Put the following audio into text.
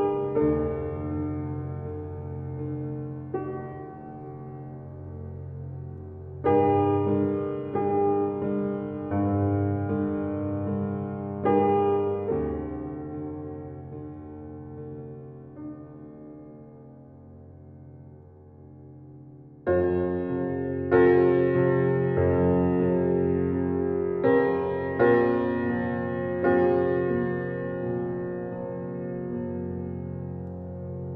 (no speech)